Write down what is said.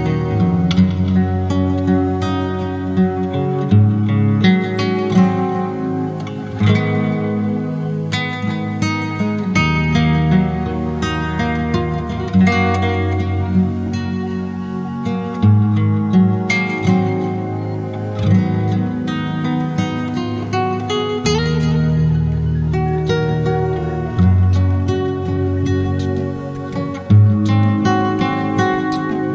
(no speech)